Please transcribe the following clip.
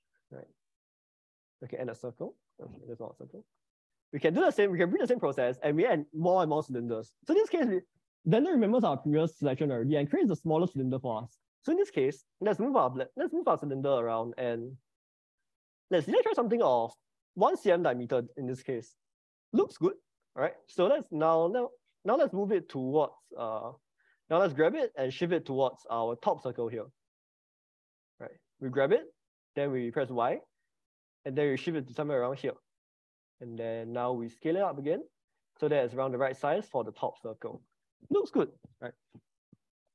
right? Okay, and a circle. Okay, there's not a circle. We can do the same, we can bring the same process and we add more and more cylinders. So in this case, Blender remembers our previous selection already and creates the smaller cylinder for us. So in this case, let's move our cylinder around and let's try something of 1 cm diameter in this case. Looks good, all right? So let's now let's move it towards, now let's grab it and shift it towards our top circle here. Right, we grab it, then we press Y, and then we shift it to somewhere around here. And then now we scale it up again, so that it's around the right size for the top circle. Looks good, right?